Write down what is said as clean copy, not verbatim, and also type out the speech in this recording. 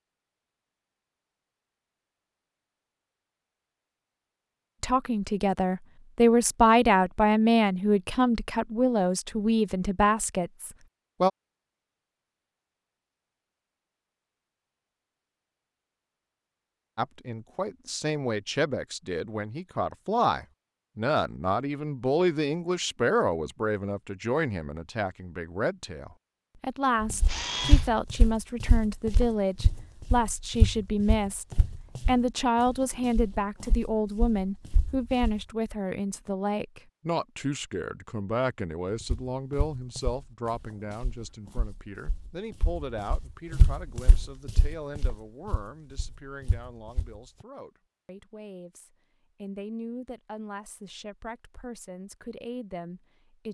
Talking together, they were spied out by a man who had come to cut willows to weave into baskets. In quite the same way Chebec did when he caught a fly. None, not even Bully the English Sparrow, was brave enough to join him in attacking Big Redtail. At last, she felt she must return to the village, lest she should be missed, and the child was handed back to the old woman, who vanished with her into the lake. "Not too scared to come back anyway," said Longbill, himself dropping down just in front of Peter. Then he pulled it out, and Peter caught a glimpse of the tail end of a worm disappearing down Longbill's throat. Great waves, and they knew that unless the shipwrecked persons could aid them, it